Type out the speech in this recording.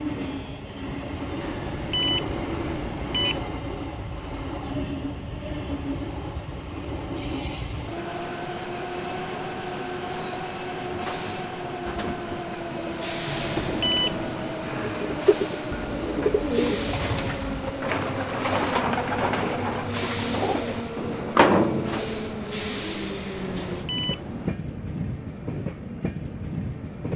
(no speech)